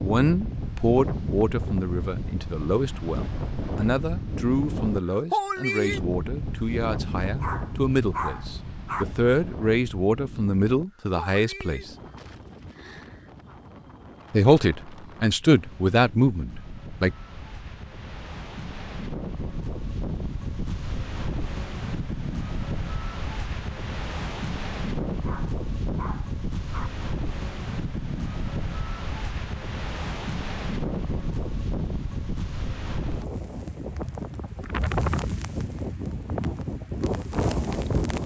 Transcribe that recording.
One poured water from the river into the lowest well. Another drew from the lowest and raised water 2 yards higher to a middle place. The third raised water from the middle to the highest place. They halted and stood without movement, like